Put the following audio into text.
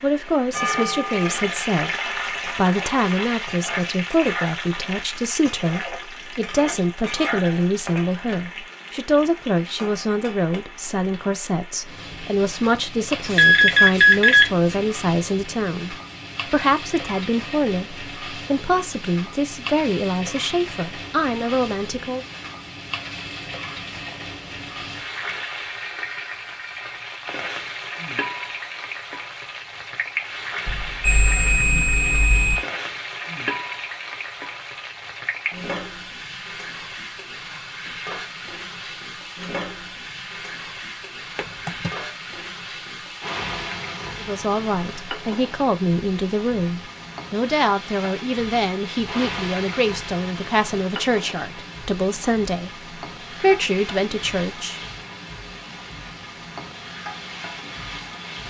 But of course, as Mr. Graves had said, by the time an actress gets her photograph retouched to suit her, it doesn't particularly resemble her. She told the clerk she was on the road selling corsets, and was much disappointed to find no store of any size in the town. Perhaps it had been Horner, and possibly this very Eliza Schaeffer. I'm a romantical. Was all right, and he called me into the room. No doubt there were even then heaped neatly on a gravestone in the Casanova churchyard. Double Sunday. Gertrude went to church.